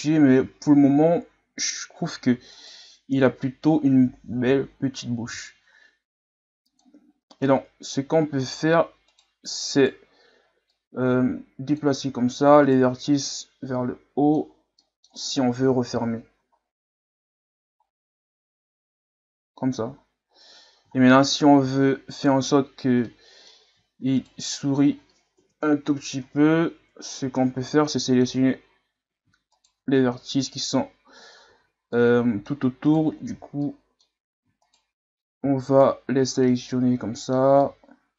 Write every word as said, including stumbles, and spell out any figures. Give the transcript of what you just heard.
mais pour le moment, je trouve que il a plutôt une belle petite bouche. Et donc, ce qu'on peut faire, c'est euh, déplacer comme ça les vertices vers le haut si on veut refermer. Comme ça. Et maintenant, si on veut faire en sorte que il sourit un tout petit peu, ce qu'on peut faire, c'est sélectionner les vertices qui sont euh, tout autour. Du coup, on va les sélectionner comme ça.